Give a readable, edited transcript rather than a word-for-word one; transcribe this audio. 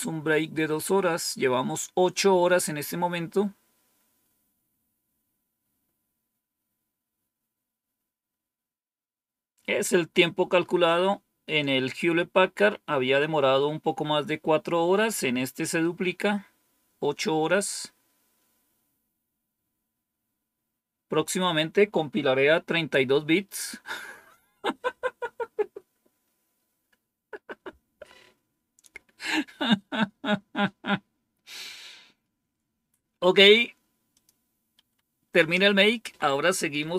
un break de 2 horas. Llevamos 8 horas en este momento. Es el tiempo calculado. En el Hewlett Packard había demorado un poco más de 4 horas. En este se duplica. 8 horas. Próximamente compilaré a 32 bits. Ok. Termina el make. Ahora seguimos.